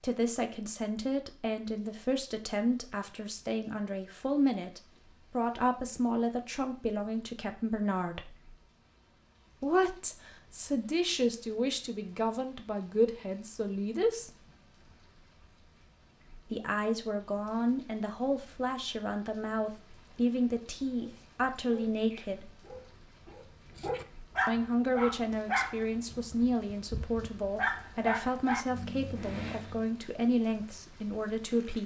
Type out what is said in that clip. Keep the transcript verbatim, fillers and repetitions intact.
To this I consented, and in the first attempt, after staying under a full minute, brought up a small leather trunk belonging to Captain Bernard. "What! seditious, do you wish to be governed by good heads, Solides?" The eyes were gone, and the whole flesh around the mouth, leaving the teeth utterly naked. The hunger which I now experienced was nearly insupportable, and I felt myself capable of going to any lengths in order to appease it.